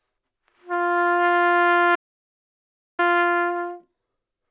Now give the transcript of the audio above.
(no speech)